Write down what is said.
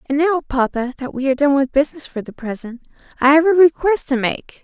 And now, Papa, that we are done with business for the present, I have a request to make.